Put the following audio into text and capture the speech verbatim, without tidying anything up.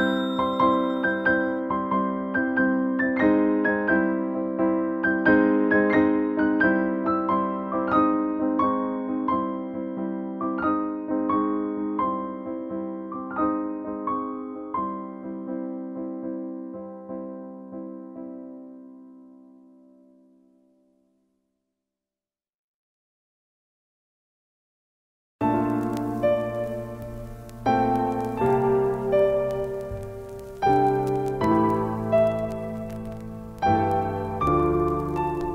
(no speech)